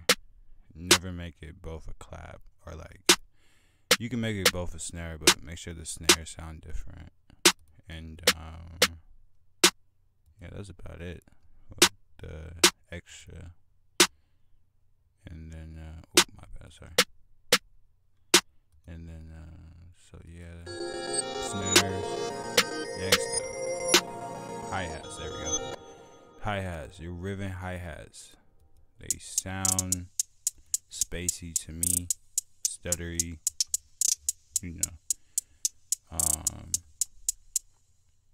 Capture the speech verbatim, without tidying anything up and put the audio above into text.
never make it both a clap or like, you can make it both a snare, but make sure the snare sound different. And um, yeah, that's about it with the extra. And then, uh, oh my bad, sorry. And then, uh, so yeah, snares, next up, hi-hats, there we go. Hi-hats, your Riven hi-hats, they sound spacey to me, stuttery, you know. Um,